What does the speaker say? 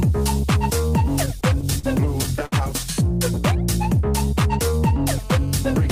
(no speech)